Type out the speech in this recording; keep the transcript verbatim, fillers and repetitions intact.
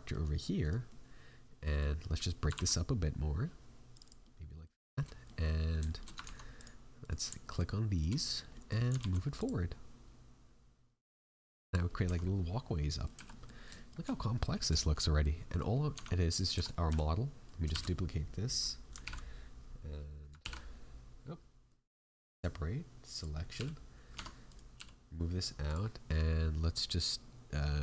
over here, and let's just break this up a bit more, maybe like that, and let's click on these and move it forward. That would create like little walkways up. Look how complex this looks already, and all it is is just our model. Let me just duplicate this, and oh, separate, selection, move this out, and let's just uh,